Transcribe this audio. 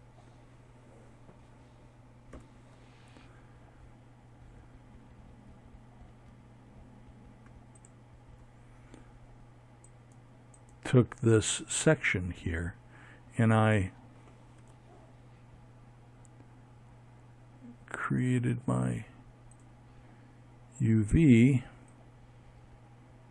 Took this section here and I created my UV